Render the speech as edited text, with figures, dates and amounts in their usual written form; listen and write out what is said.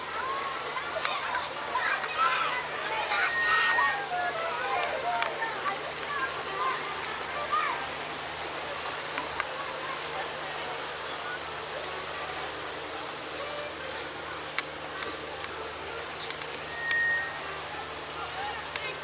(no speech)